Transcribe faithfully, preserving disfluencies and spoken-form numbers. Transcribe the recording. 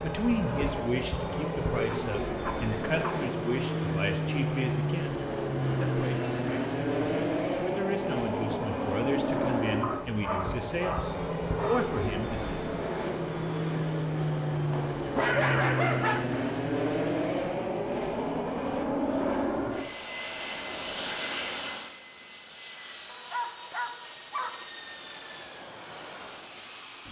Between his wish to keep the price up and the customer's wish to buy as cheaply as he can, what right does Prince have to take where there is no inducement for others to come in and reduce his sales, or for him to say